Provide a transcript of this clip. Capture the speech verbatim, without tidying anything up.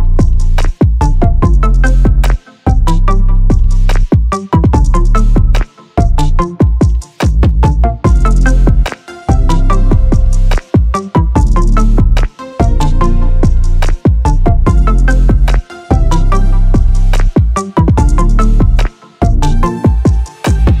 (no speech)